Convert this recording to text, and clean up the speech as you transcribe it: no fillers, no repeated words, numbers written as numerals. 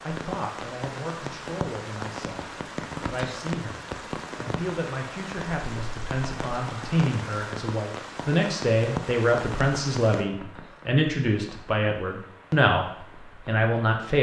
I thought that I had more control over myself, but I've seen her, and feel that my future happiness depends upon obtaining her as a wife. The next day, they were at the Prince's levee, and introduced by Edward. No, and I will not fail.